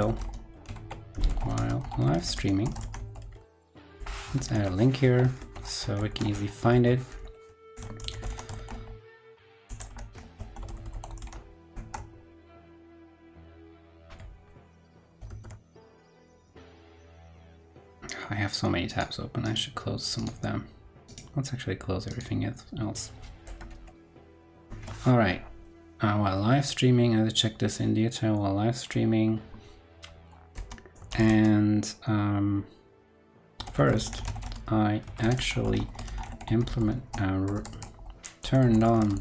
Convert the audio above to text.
while live streaming. Let's add a link here so we can easily find it. I have so many tabs open, I should close some of them. Let's actually close everything else. Alright, while live streaming, I have to check this in detail while live streaming. And first, I actually turned on